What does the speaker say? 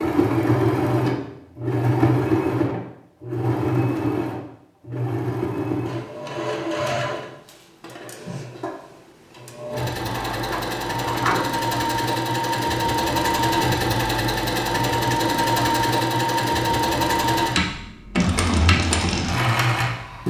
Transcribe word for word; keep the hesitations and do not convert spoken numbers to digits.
(no speech)